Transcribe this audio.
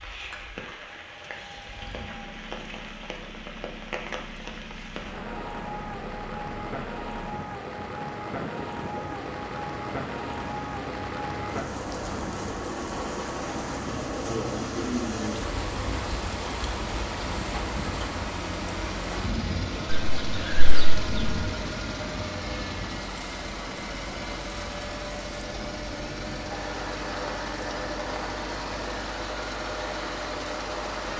(no speech)